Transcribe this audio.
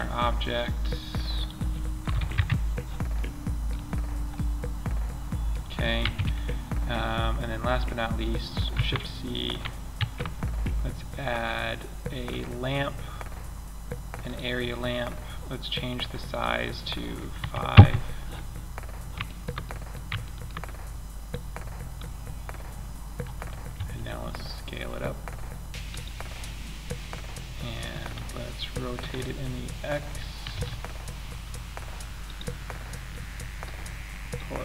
Object. Okay. And then last but not least, Shift C. Let's add a lamp, an area lamp. Let's change the size to 5. And now let's scale it up. And let's rotate it in the X.